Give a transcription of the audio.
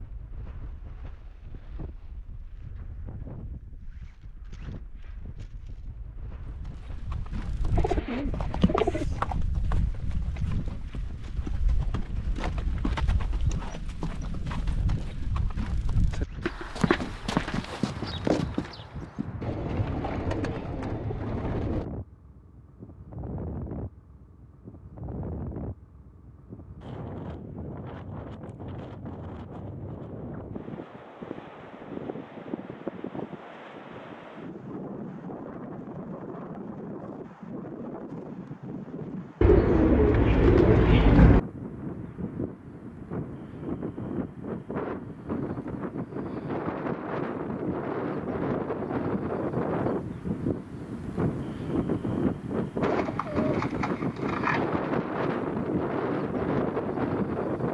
(no speech)